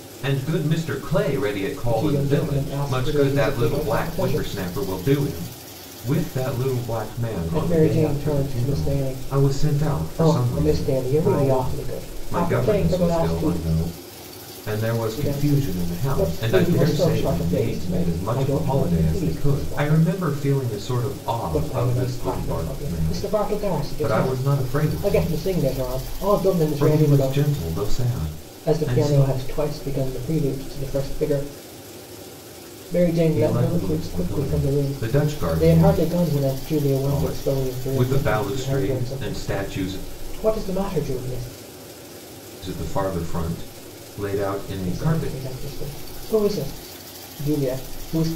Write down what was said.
And good Mr. Clay ready at call in the village. Much good that little black whippersnapper will do him. With that little black man on the day I was sent out for some reason. Miss Danny, you're really awfully good. My governess was still unknown. And there was confusion in the house, and I dare say the maids made as much of a holiday as they could. I remember feeling a sort of awe of this little Bartlett man, but I was not afraid of him. I get to sing there, Rob. All Dublin is ready to go. Gentle, though sad. As the piano has twice begun the prelude to the first figure. Mary Jane let her recruits quickly from the room. The Dutch garden. They had hardly gone when Aunt Julia went slowly through with the balustrade and statues. What is the matter, Julia? At the farther front, laid out in a carpet. Who is it? Julia, who is